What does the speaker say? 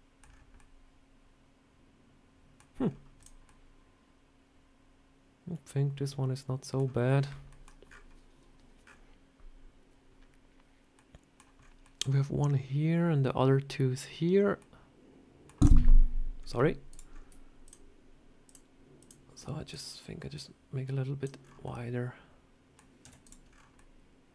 I think this one is not so bad. We have one here and the other two's here. Sorry. So I just think I just make a little bit wider.